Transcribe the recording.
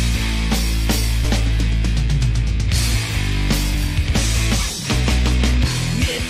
(no speech)